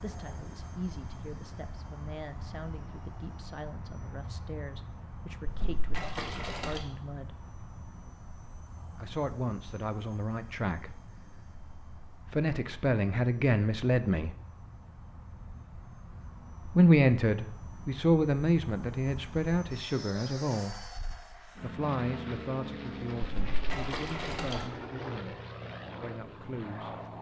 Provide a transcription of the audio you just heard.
This time it was easy to hear the steps of a man sounding through the deep silence on the rough stairs, which were caked with chips of hardened mud. I saw at once that I was on the right track. Phonetic spelling had again misled me. When we entered, we saw with amazement that he had spread out his sugar as of old. The flies, lethargic as the autumn, were beginning to buzz into the room, throwing up clues.